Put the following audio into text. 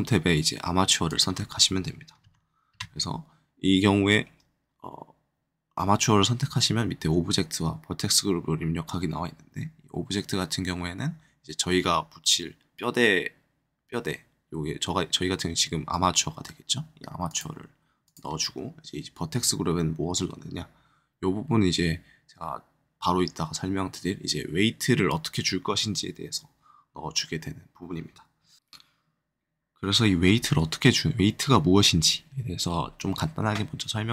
탭에 이제 아마추어를 선택하시면 됩니다. 그래서 이 경우에 아마추어를 선택하시면 밑에 오브젝트와 버텍스 그룹을 입력하기 나와 있는데, 오브젝트 같은 경우에는 이제 저희가 붙일 뼈대 요게 저희 같은 경우 지금 아마추어가 되겠죠. 이 아마추어를 넣어주고, 이제 버텍스 그룹에는 무엇을 넣느냐, 이 부분은 이제 제가 바로 이따가 설명드릴 이제 웨이트를 어떻게 줄 것인지에 대해서 넣어주게 되는 부분입니다. 그래서 이 웨이트가 무엇인지에 대해서 좀 간단하게 먼저